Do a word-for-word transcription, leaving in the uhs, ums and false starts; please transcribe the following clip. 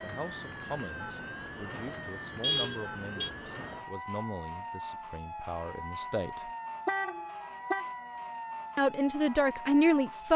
The House of Commons, reduced to a small number of members, was nominally the supreme power in the state. Out into the dark, I nearly fell.